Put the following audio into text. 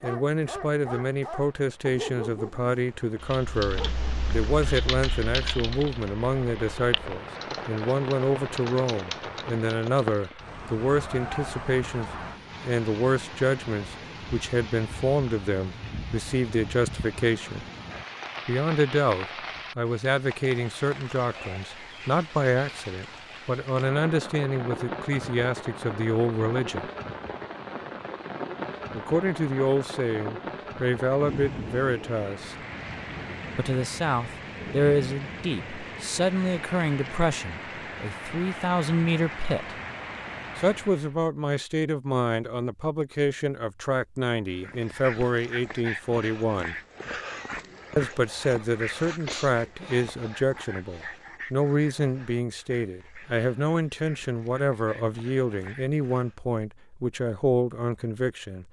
and when, in spite of the many protestations of the party to the contrary, there was at length an actual movement among their disciples, and one went over to Rome, and then another, the worst anticipations and the worst judgments which had been formed of them received their justification. Beyond a doubt, I was advocating certain doctrines, not by accident, but on an understanding with ecclesiastics of the old religion. According to the old saying, Revalabit veritas. But to the south, there is a deep, suddenly occurring depression, a 3,000-meter pit. Such was about my state of mind on the publication of Tract 90 in February 1841. Has but said that a certain tract is objectionable, no reason being stated. I have no intention whatever of yielding any one point which I hold on conviction,